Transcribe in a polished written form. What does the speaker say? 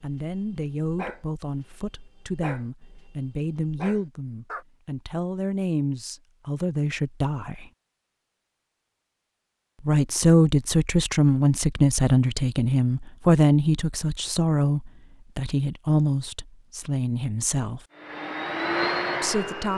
And then they yode both on foot to them, and bade them yield them, and tell their names, other they should die. Right so did Sir Tristram when sickness had undertaken him, for then he took such sorrow that he had almost slain himself. So the top